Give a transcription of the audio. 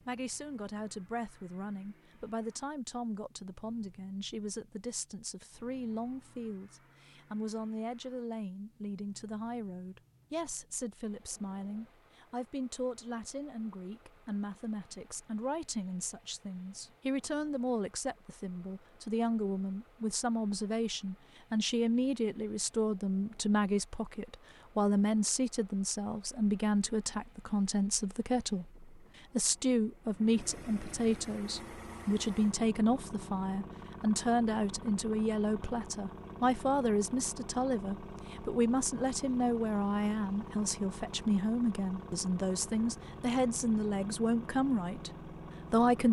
Maggie soon got out of breath with running, but by the time Tom got to the pond again, she was at the distance of 3 long fields and was on the edge of the lane leading to the high road. "Yes," said Philip, smiling. "I've been taught Latin and Greek and mathematics and writing and such things." He returned them all except the thimble to the younger woman with some observation, and she immediately restored them to Maggie's pocket, while the men seated themselves and began to attack the contents of the kettle. A stew of meat and potatoes, which had been taken off the fire and turned out into a yellow platter. "My father is Mr. Tulliver, but we mustn't let him know where I am, else he'll fetch me home again. And those things, the heads and the legs won't come right, though I can